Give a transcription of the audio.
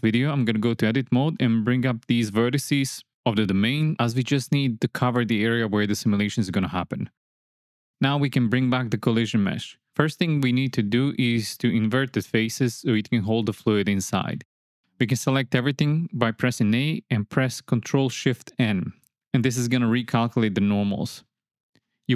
video, I'm going to go to edit mode and bring up these vertices of the domain, as we just need to cover the area where the simulation is going to happen. Now we can bring back the collision mesh. First thing we need to do is to invert the faces so it can hold the fluid inside. We can select everything by pressing A and press Ctrl-Shift-N. And this is going to recalculate the normals. You